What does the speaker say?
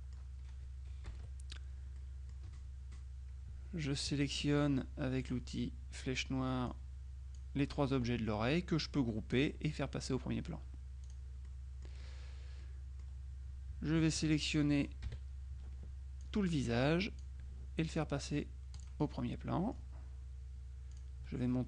Je sélectionne avec l'outil flèche noire les 3 objets de l'oreille que je peux grouper et faire passer au premier plan. Je vais sélectionner tout le visage et le faire passer au premier plan. Je vais monter